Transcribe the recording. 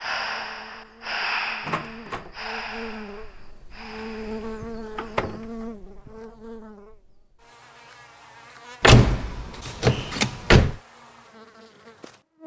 (no speech)